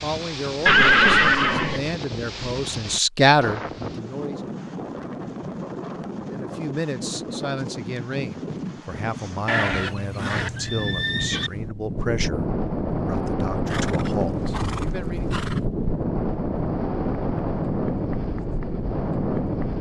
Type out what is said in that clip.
Following their orders, the soldiers abandoned their posts and scattered with the noise. In a few minutes, silence again reigned. For half a mile they went on until unrestrainable pressure brought the doctor to a halt. You've been reading